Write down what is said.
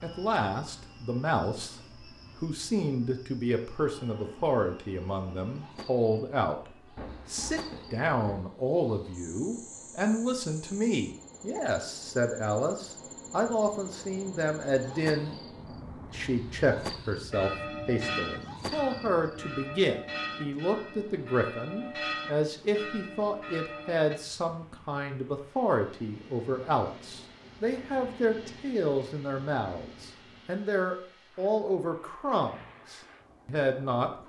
At last, the mouse, who seemed to be a person of authority among them, called out, "Sit down, all of you, and listen to me." "Yes," said Alice, "I've often seen them at She checked herself hastily. "Tell her to begin." He looked at the griffin as if he thought it had some kind of authority over Alice. "They have their tails in their mouths, and they're all over crumbs." Had not